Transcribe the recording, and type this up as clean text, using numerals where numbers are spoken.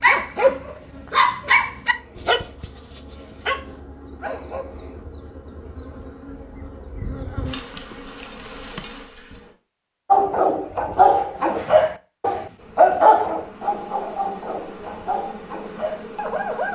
(no speech)